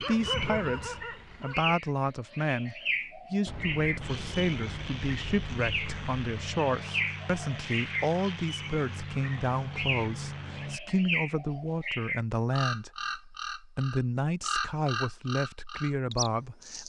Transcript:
These pirates, a bad lot of men, used to wait for sailors to be shipwrecked on their shores. Presently, all these birds came down close, skimming over the water and the land, and the night sky was left clear above,